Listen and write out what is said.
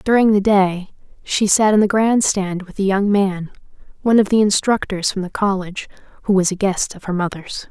During the day, she sat in the grandstand with a young man, one of the instructors from the college, who was a guest of her mother's.